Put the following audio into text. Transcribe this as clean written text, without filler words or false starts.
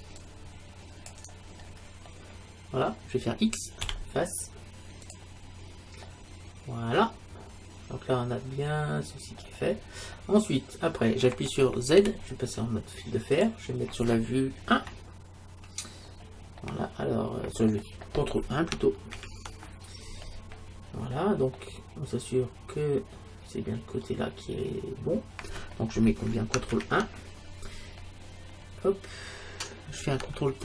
Voilà, je vais faire X, face. Voilà. Donc là, on a bien ceci qui est fait. Ensuite, après, j'appuie sur Z. Je vais passer en mode fil de fer. Je vais mettre sur la vue 1. Voilà, alors, sur le contrôle 1 plutôt. Voilà, donc, on s'assure que c'est bien le côté là qui est bon. Donc, je mets combien? Contrôle 1. Hop. Je fais un contrôle